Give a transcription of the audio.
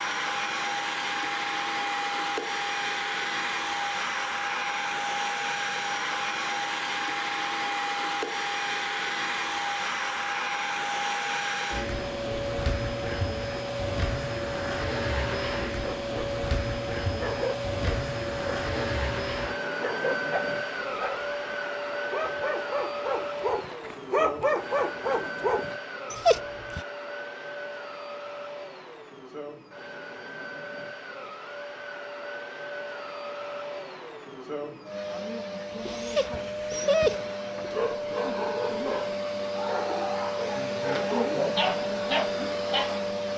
So